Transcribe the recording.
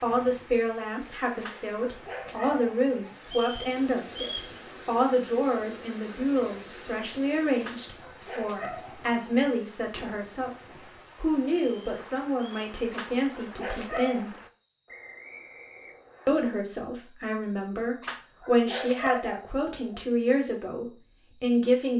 All the spirit lamps had been filled, all the rooms swept and dusted, all the drawers in the bureaus freshly arranged, for, as Milly said to herself, who knew but some one might take a fancy to peep in? She told herself, I remember, when she had that quilting 2 years ago, in giving